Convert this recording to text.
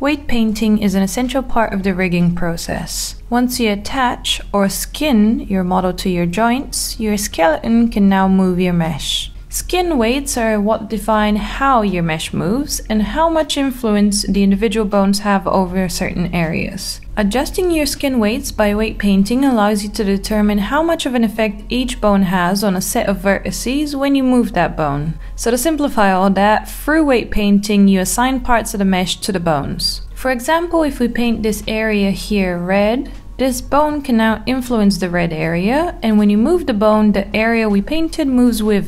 Weight painting is an essential part of the rigging process. Once you attach or skin your model to your joints, your skeleton can now move your mesh. Skin weights are what define how your mesh moves and how much influence the individual bones have over certain areas. Adjusting your skin weights by weight painting allows you to determine how much of an effect each bone has on a set of vertices when you move that bone. So to simplify all that, through weight painting you assign parts of the mesh to the bones. For example, if we paint this area here red, this bone can now influence the red area, and when you move the bone, the area we painted moves with